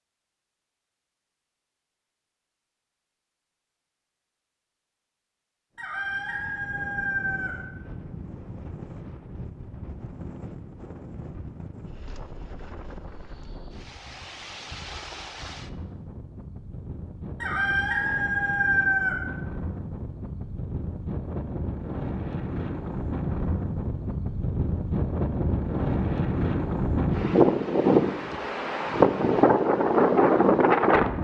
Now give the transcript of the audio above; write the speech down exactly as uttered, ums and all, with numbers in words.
(no speech)